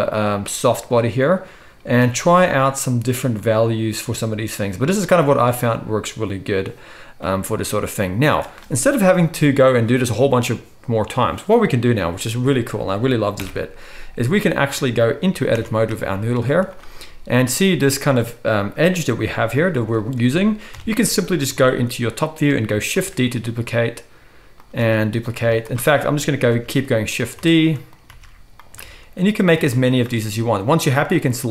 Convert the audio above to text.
soft body here, and try out some different values for some of these things. But this is kind of what I found works really good for this sort of thing. Now, instead of having to go and do this a whole bunch of more times, what we can do now, which is really cool, and I really love this bit, is we can actually go into edit mode with our noodle here, and see this kind of edge that we have here that we're using. You can simply just go into your top view and go Shift D to duplicate and duplicate. In fact, I'm just going to keep going Shift D, and you can make as many of these as you want. Once you're happy, you can select